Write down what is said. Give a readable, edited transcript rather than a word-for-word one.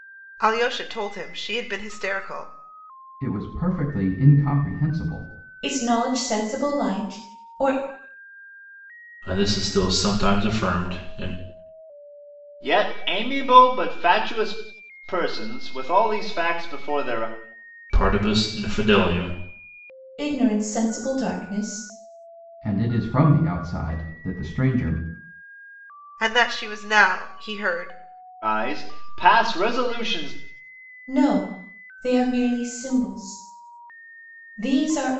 Alyosha told him she had been hysterical. It was perfectly incomprehensible. Is knowledge sensible light, or... And this is still sometimes affirmed in... Yet amiable but fatuous persons, with all these facts before their... Partibus Infidelium. Ignorance sensible darkness. And it is from the outside that the stranger... And that she was now, he heard. Eyes, pass resolutions. No, they are merely symbols. These are